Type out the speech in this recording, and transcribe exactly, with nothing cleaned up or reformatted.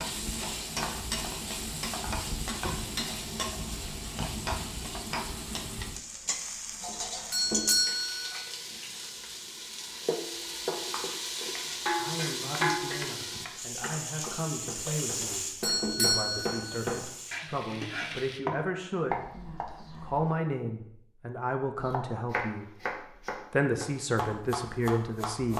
Come to play with me, replied the food servant. Trouble, but if you ever should, call my name, and I will come to help you. Then the sea serpent disappeared into the sea,